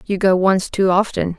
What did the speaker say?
You go once too often.